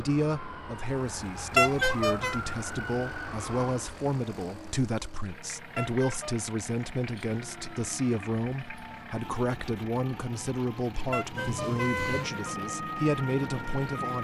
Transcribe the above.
idea of heresy still appeared detestable as well as formidable to that prince, and whilst his resentment against the See of Rome had corrected one considerable part of his early prejudices, he had made it a point of honor